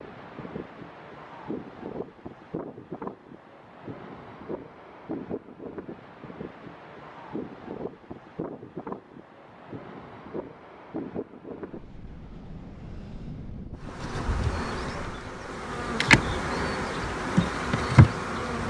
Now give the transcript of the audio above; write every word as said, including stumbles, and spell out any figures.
(no speech)